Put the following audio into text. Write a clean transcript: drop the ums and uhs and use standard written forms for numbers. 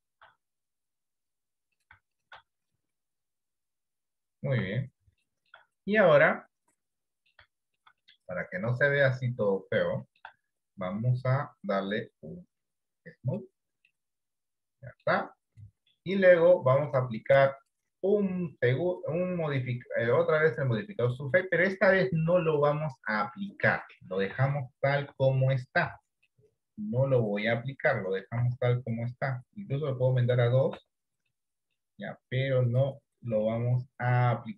Muy bien. Y ahora, para que no se vea así todo feo, vamos a darle un smooth. Ya está. Y luego vamos a aplicar otra vez el modificador surface, pero esta vez no lo vamos a aplicar. Lo dejamos tal como está. No lo voy a aplicar, lo dejamos tal como está. Incluso lo puedo aumentar a 2. Ya, pero no lo vamos a aplicar.